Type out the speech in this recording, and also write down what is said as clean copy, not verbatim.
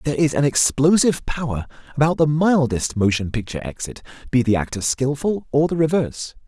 There is an explosive power about the mildest motion picture exit, be the actor skillful or the reverse.